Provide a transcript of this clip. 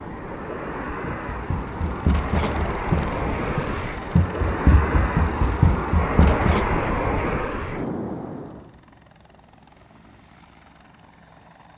(no speech)